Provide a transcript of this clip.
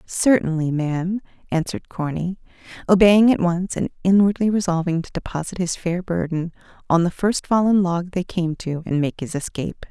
"Certainly, ma'am," answered Corney, obeying at once and inwardly resolving to deposit his fair burden on the first fallen log they came to and make his escape.